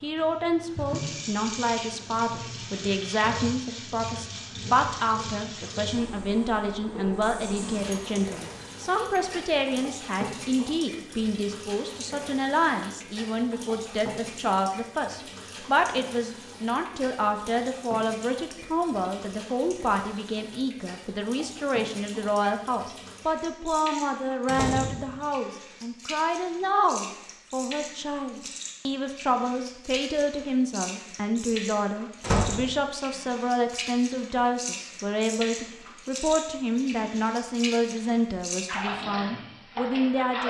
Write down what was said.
He wrote and spoke not like his father with the exactness of a professor, but after the fashion of intelligent and well-educated gentlemen. Some Presbyterians had indeed been disposed to such an alliance even before the death of Charles I, but it was not till after the fall of Richard Cromwell that the whole party became eager for the restoration of the royal house. But the poor mother ran out of the house and cried aloud for her child. Eve of troubles fatal to himself and to his order, the bishops of several extensive dioceses were able to report to him that not a single dissenter was to be found within their